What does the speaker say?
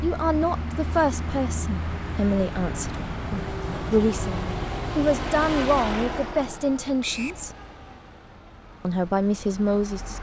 "You are not the first person," Emily answered releasing me, "who has done wrong with the best intentions." On her by Mrs. Moses'